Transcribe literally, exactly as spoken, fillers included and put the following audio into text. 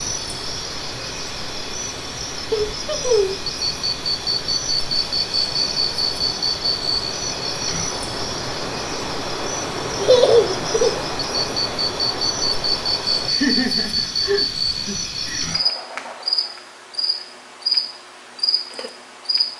(no speech)